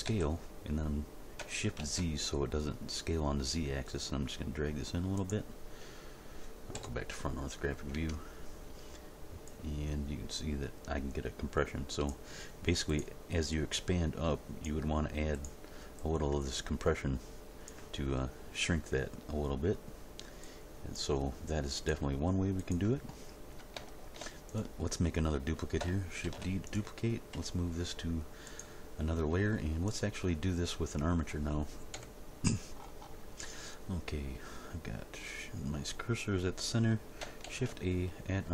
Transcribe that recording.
scale, and then I'm shift Z so it doesn't scale on the Z axis, and I'm just going to drag this in a little bit. I'll go back to front orthographic view, and you can see that I can get a compression. So basically, as you expand up, you would want to add a little of this compression to shrink that a little bit, and so that is definitely one way we can do it. But let's make another duplicate here. Shift D to duplicate. Let's move this to another layer, and let's actually do this with an armature now. Okay, I've got my cursor is at the center. Shift A, add